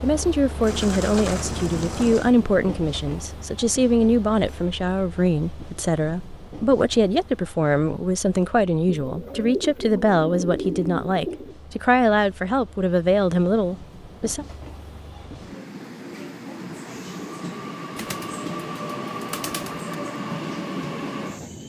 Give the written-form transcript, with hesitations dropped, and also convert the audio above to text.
The Messenger of Fortune had only executed a few unimportant commissions, such as saving a new bonnet from a shower of rain, etc. But what she had yet to perform was something quite unusual. To reach up to the bell was what he did not like. To cry aloud for help would have availed him little. Besides,